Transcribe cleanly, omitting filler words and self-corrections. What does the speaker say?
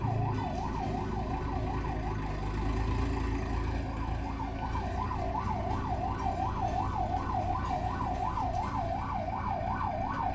(no speech)